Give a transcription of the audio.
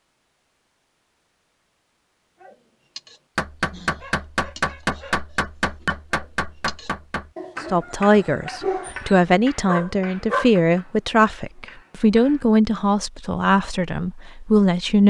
Stop tigers to have any time to interfere with traffic. If we don't go into hospital after them, we'll let you know.